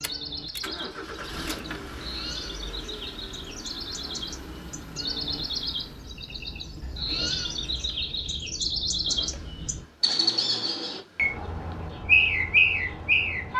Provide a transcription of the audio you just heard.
(no speech)